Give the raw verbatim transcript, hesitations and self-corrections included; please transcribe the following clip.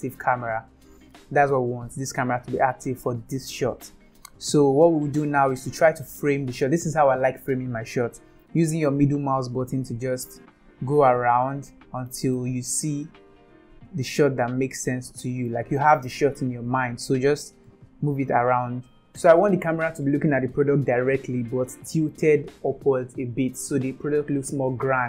active camera. That's what we want, this camera to be active for this shot. So what we'll do now is to try to frame the shot. This is how I like framing my shot. Using your middle mouse button to just go around until you see the shot that makes sense to you, like you have the shot in your mind. So just move it around. So I want the camera to be looking at the product directly but tilted upwards a bit so the product looks more grand.